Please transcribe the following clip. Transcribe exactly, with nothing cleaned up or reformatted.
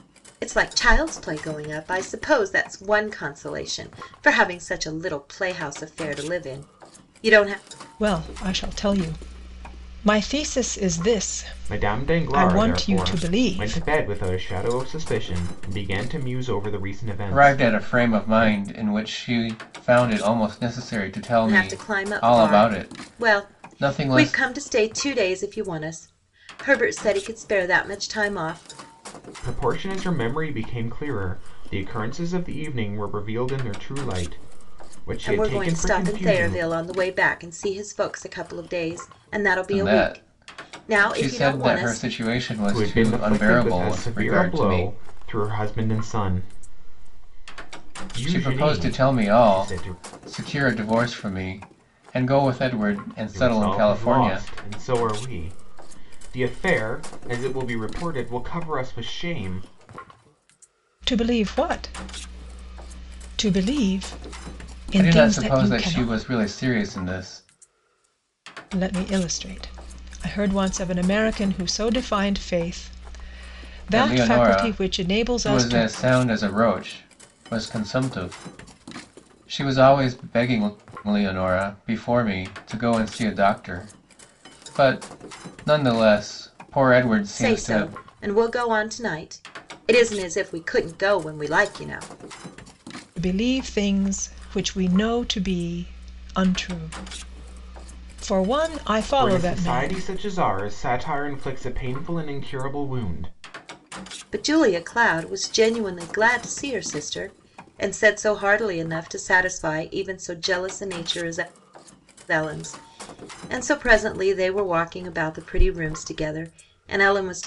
It's like child's play going up. I suppose that's one consolation for having such a little playhouse affair to live in. You don't have... Well, I shall tell you. My thesis is this. Madame Danglars, I want you to believe. Went to bed without a shadow of suspicion and began to muse over the recent events. Arrived at a frame of mind in which she found it almost necessary to tell me have to climb up all far. about it. Well, nothing less... we've come to stay two days if you want us. Herbert said he could spare that much time off. Proportion as her memory became clearer, the occurrences of the evening were revealed in their true light. What she and had we're taken going to stop in Thayerville on the way back and see his folks a couple of days, and that'll be and a that, week. Now, if you don't want us... She said that her situation was too been unbearable with, with regard to me. To her husband and son. She proposed to tell me all, secure a divorce for me, and go with Edward and settle in California. Lost, and so are we. The affair, as it will be reported, will cover us with shame. To believe what? To believe in I did not suppose that, that she was really serious in this. Let me illustrate. I heard once of an American who so defined faith. That Leonora, faculty which enables us to... who was as sound as a roach, was consumptive. She was always begging Leonora, before me, to go and see a doctor. But, nonetheless, poor Edward seems Say so, to... and we'll go on tonight. It isn't as if we couldn't go when we like, you know. Believe things which we know to be untrue. For one, I follow that man. In a society such as ours, satire inflicts a painful and incurable wound. But Julia Cloud was genuinely glad to see her sister, and said so heartily enough to satisfy even so jealous a nature as Ellen's. And so presently they were walking about the pretty rooms together, and Ellen was